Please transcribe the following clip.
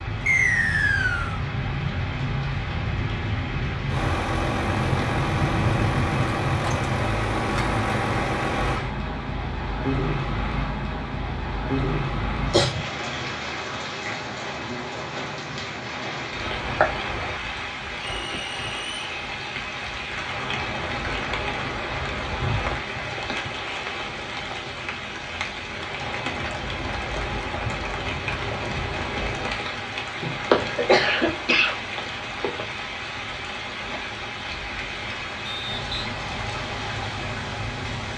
(no speech)